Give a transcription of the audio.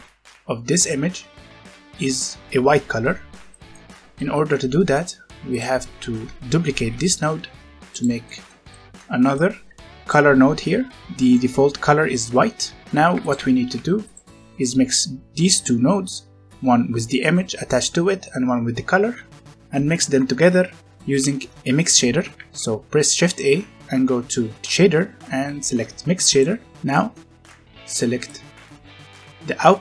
of this image is a white color. In order to do that, we have to duplicate this node to make another color node here. The default color is white. Now what we need to do is mix these two nodes, one with the image attached to it and one with the color, and mix them together using a mix shader. So press Shift A and go to shader and select mix shader. Now select the output